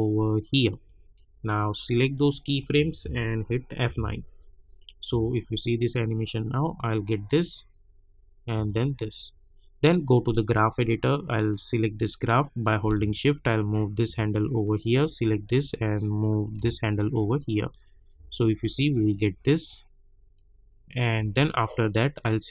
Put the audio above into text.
over here. Now select those keyframes and hit F9. So if you see this animation now, I'll get this and then this. Then go to the graph editor. I'll select this graph by holding shift. I'll move this handle over here, select this and move this handle over here. So if you see, we will get this, and then after that I'll